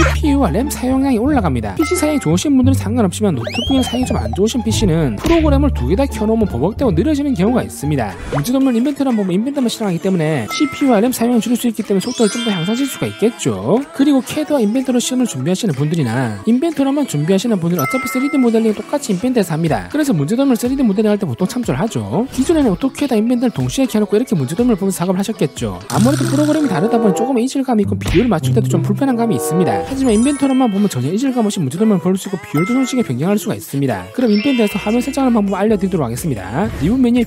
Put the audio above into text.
CPU와 램 사용량이 올라갑니다. PC 사양이 좋으신 분들은 상관없지만 노트북이나 사양이 좀 안 좋으신 PC는 프로그램을 2개 다 켜놓으면 버벅대고 느려지는 경우가 있습니다. 문제없는 인벤트를 보면 인벤트만 실행하기 때문에 CPU와 램 사용을 줄일 수 있기 때문에 속도를 좀 더 향상시킬 수가 있겠죠. 그리고 CAD와 인벤터로 시험을 준비하시는 분들이나 인벤터로만 준비하시는 분들은 어차피 3D 모델링 똑같이 인벤터에서 합니다. 그래서 문제도면을 3D 모델링 할 때 보통 참조를 하죠. 기존에는 오토캐드와 인벤터를 동시에 켜놓고 이렇게 문제도면을 보면서 작업을 하셨겠죠. 아무래도 프로그램이 다르다 보니 조금 이질감이 있고 비율을 맞출 때도 좀 불편한 감이 있습니다. 하지만 인벤터로만 보면 전혀 이질감 없이 문제도면을 볼 수 있고 비율도 손쉽게 변경할 수가 있습니다. 그럼 인벤터에서 화면 설정하는 방법을 알려드리도록 하겠습니다. 리뷰 메뉴에